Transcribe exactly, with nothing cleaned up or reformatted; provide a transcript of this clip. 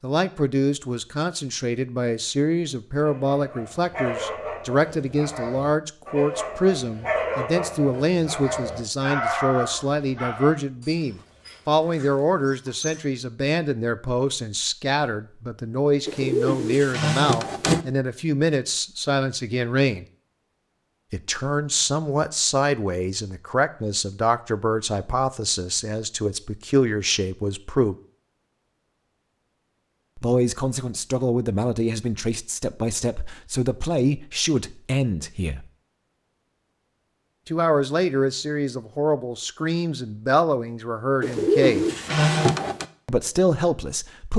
The light produced was concentrated by a series of parabolic reflectors directed against a large quartz prism and thence through a lens which was designed to throw a slightly divergent beam. Following their orders, the sentries abandoned their posts and scattered, but the noise came no nearer them out, and in a few minutes silence again reigned. It turned somewhat sideways, and the correctness of Doctor Bird's hypothesis as to its peculiar shape was proved. Boy's consequent struggle with the malady has been traced step by step, so the play should end here. Two hours later, a series of horrible screams and bellowings were heard in the cave. But still helpless,